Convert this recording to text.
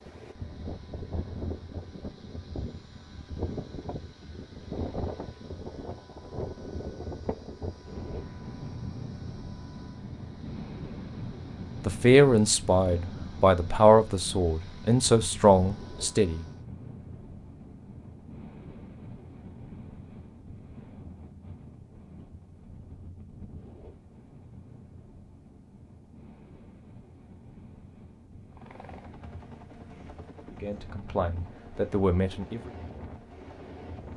The fear inspired by the power of the sword, in so strong, steady. Began to complain that they were met in every